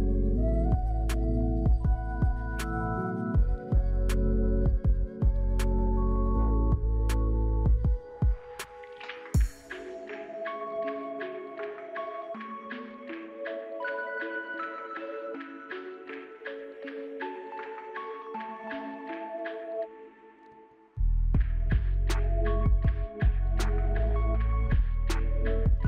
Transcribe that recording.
(no speech)